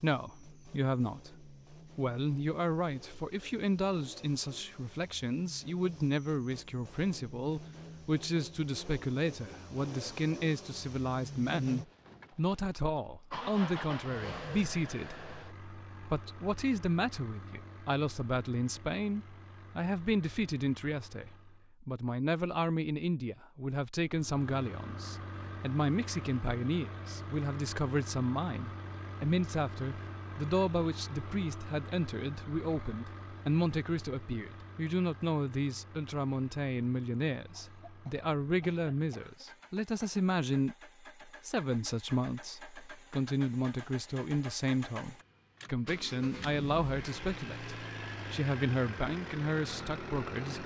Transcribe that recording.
No, you have not. Well, you are right, for if you indulged in such reflections, you would never risk your principle, which is to the speculator what the skin is to civilized men. Not at all. On the contrary, be seated. But what is the matter with you? I lost a battle in Spain. I have been defeated in Trieste. But my naval army in India will have taken some galleons, and my Mexican pioneers will have discovered some mine. A minute after, the door by which the priest had entered reopened, and Monte Cristo appeared. You do not know these ultramontane millionaires. They are regular misers. Let us imagine 7 such months, continued Monte Cristo in the same tone. Conviction, I allow her to speculate. She have in her bank and her stockbrokers